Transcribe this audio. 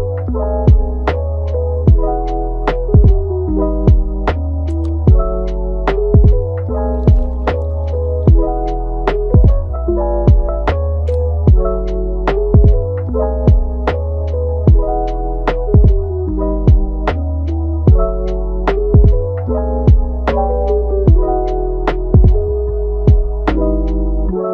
(no speech)